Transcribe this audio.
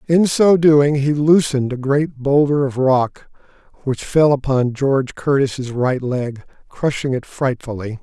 In so doing, he loosened a great boulder of rock, which fell upon George Curtis's right leg, crushing it frightfully.